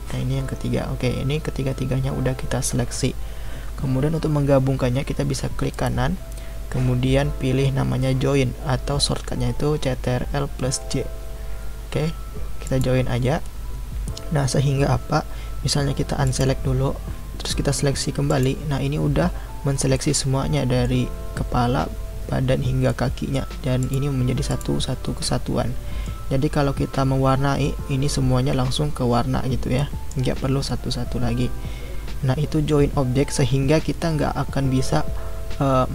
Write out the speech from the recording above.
Nah ini yang ketiga. Oke, ini ketiga-tiganya udah kita seleksi. Kemudian untuk menggabungkannya kita bisa klik kanan, kemudian pilih namanya join atau shortcutnya itu Ctrl+J. Oke, kita join aja. Nah sehingga apa? Misalnya kita unselect dulu, terus kita seleksi kembali. Nah ini udah menseleksi semuanya dari kepala, badan hingga kakinya, dan ini menjadi satu kesatuan. Jadi kalau kita mewarnai, ini semuanya langsung ke warna gitu ya, nggak perlu satu-satu lagi. Nah itu join object, sehingga kita nggak akan bisa